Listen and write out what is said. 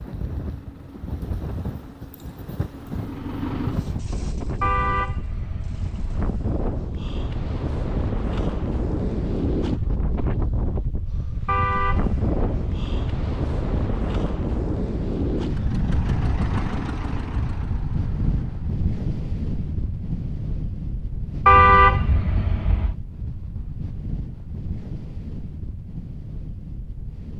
(no speech)